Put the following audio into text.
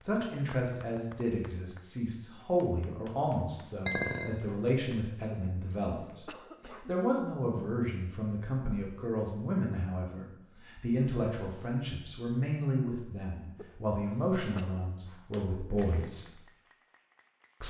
Such interest as did exist ceased wholly, or almost so, as the relation with Edmund developed. There was no aversion from the company of girls and women, however. The intellectual friendships were mainly with them, while the emotional ones were with boys.